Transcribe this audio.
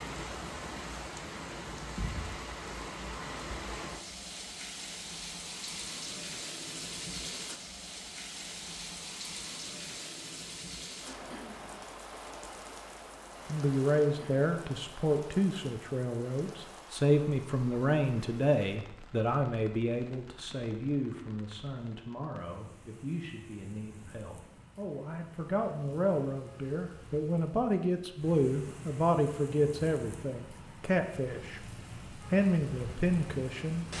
Be raised there to support 2 such railroads. Save me from the rain today, that I may be able to save you from the sun tomorrow, if you should be in need of help. Oh, I had forgotten the railroad, dear. But when a body gets blue, a body forgets everything. Catfish. Hand me the pincushion.